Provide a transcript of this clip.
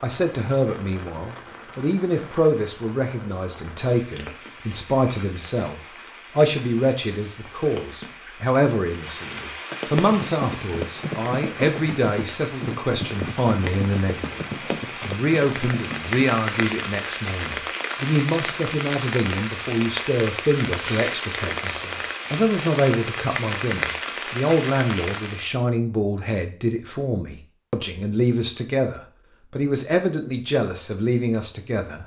I said to Herbert meanwhile that even if Provis were recognised and taken, in spite of himself, I should be wretched as the cause, however innocently. For months afterwards, I every day settled the question finally in the negative, and reopened and re-argued it next morning. Then you must get him out of England before you stir a finger to extricate yourself. As I was not able to cut my dinner, the old landlord with a shining bald head did it for me, lodging and leave us together. But he was evidently jealous of leaving us together,